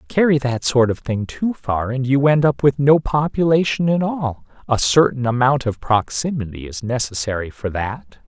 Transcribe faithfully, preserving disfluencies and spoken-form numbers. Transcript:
Carry that sort of thing too far and you end up with no population at all. A certain amount of proximity is necessary for that.